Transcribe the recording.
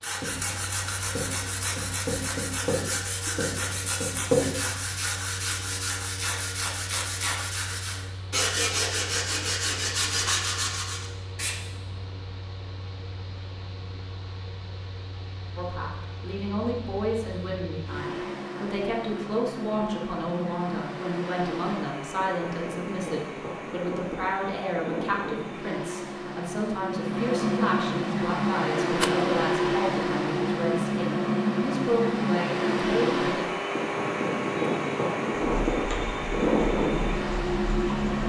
Leaving only boys and women behind, but they kept a close watch upon old Wanda when he went among them, silent and submissive, but with the proud air of a captive prince, and sometimes a fierce flash in his black eyes when the other lads called him under his red skin. He spoke away and told him